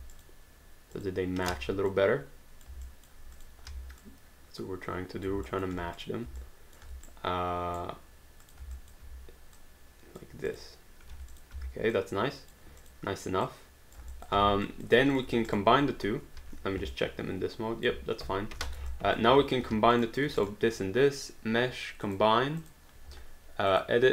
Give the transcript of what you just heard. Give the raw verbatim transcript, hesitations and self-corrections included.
So did they match a little better? That's what we're trying to do. We're trying to match them. Uh, like this. Okay, that's nice. Nice enough. Um, then we can combine the two. Let me just check them in this mode. Yep, that's fine. Uh, now we can combine the two. So this and this, mesh, combine, uh, edit.